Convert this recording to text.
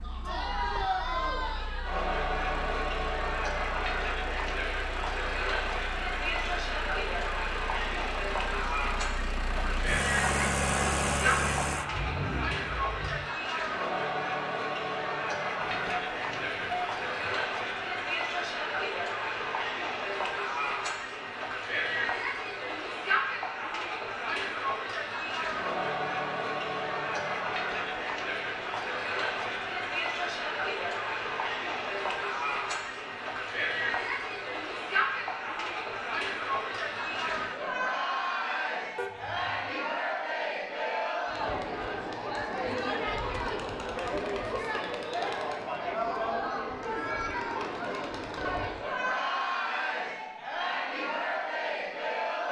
(no speech)